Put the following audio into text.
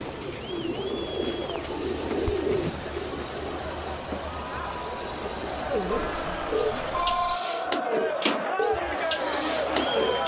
(no speech)